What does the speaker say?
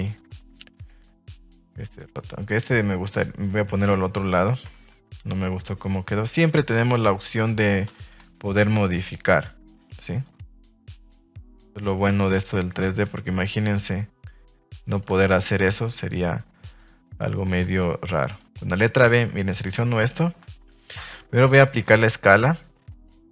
Aunque este me gusta, voy a ponerlo al otro lado. No me gustó cómo quedó. Siempre tenemos la opción de poder modificar, ¿sí? Es lo bueno de esto del 3D, porque imagínense no poder hacer eso, sería algo medio raro. Con la letra B, miren, selecciono esto. Pero voy a aplicar la escala.